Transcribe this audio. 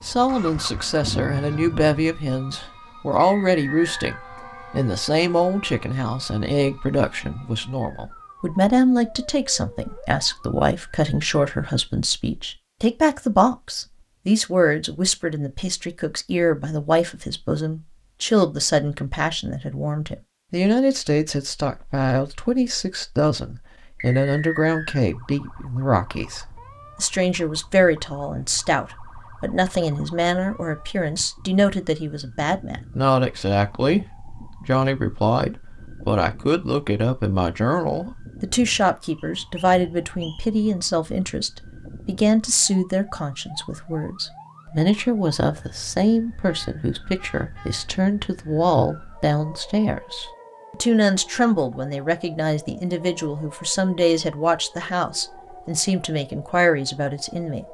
Solomon's successor and a new bevy of hens were already roosting. In the same old chicken house, and egg production was normal. "Would Madame like to take something?" asked the wife, cutting short her husband's speech. "Take back the box." These words, whispered in the pastry cook's ear by the wife of his bosom, chilled the sudden compassion that had warmed him. The United States had stockpiled 26 dozen in an underground cave deep in the Rockies. The stranger was very tall and stout, but nothing in his manner or appearance denoted that he was a bad man. "Not exactly," Johnny replied, "but I could look it up in my journal." The two shopkeepers, divided between pity and self-interest, began to soothe their conscience with words. The miniature was of the same person whose picture is turned to the wall downstairs. The two nuns trembled when they recognized the individual who for some days had watched the house and seemed to make inquiries about its inmate.